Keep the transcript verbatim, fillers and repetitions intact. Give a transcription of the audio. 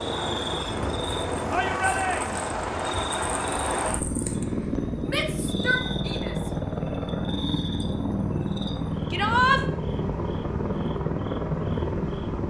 Are you ready? Mister Enos! Get off!